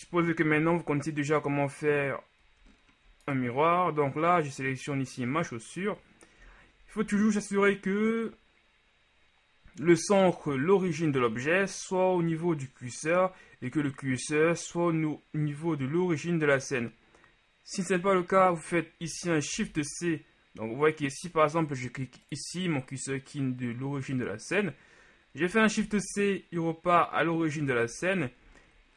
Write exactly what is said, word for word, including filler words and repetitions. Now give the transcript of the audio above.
Je suppose que maintenant vous connaissez déjà comment faire un miroir. Donc là, je sélectionne ici ma chaussure. Il faut toujours s'assurer que le centre, l'origine de l'objet, soit au niveau du curseur et que le curseur soit au niveau de l'origine de la scène. Si ce n'est pas le cas, vous faites ici un Shift C. Donc vous voyez qu'ici, par exemple, je clique ici, mon curseur qui est de l'origine de la scène. J'ai fait un Shift C, il repart à l'origine de la scène.